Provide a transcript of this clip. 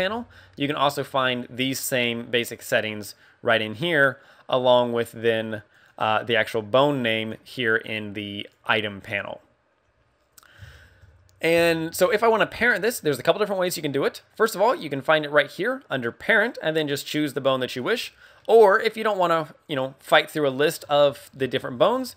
panel. You can also find these same basic settings right in here, along with then the actual bone name here in the item panel. And so if I want to parent this, there's a couple different ways you can do it. First of all, you can find it right here under parent and then just choose the bone that you wish. Or if you don't want to, fight through a list of the different bones,